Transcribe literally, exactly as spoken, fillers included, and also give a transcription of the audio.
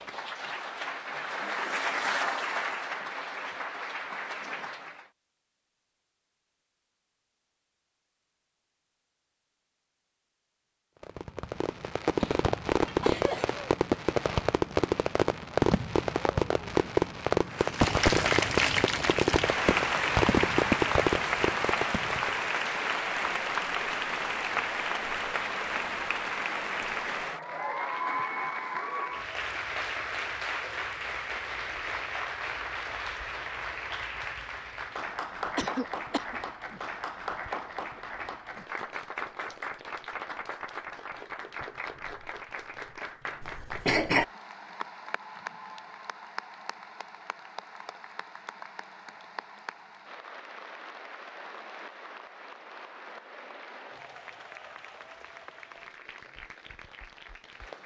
(no speech)